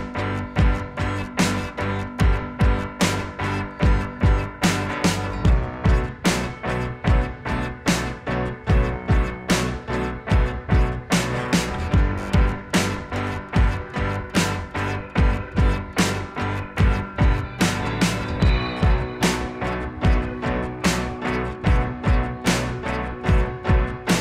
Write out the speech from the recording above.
(no speech)